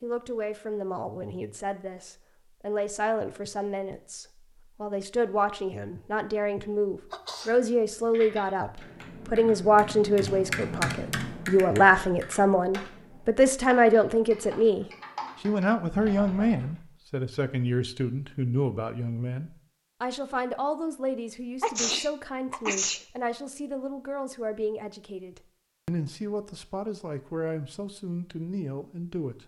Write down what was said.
He looked away from them all when he had said this, and lay silent for some minutes. While they stood watching him, not daring to move, Rosier slowly got up, putting his watch into his waistcoat pocket. "You are laughing at someone, but this time I don't think it's at me." "She went out with her young man," said a second-year student who knew about young men. "I shall find all those ladies who used to be so kind to me, and I shall see the little girls who are being educated." "And then see what the spot is like where I am so soon to kneel and do it."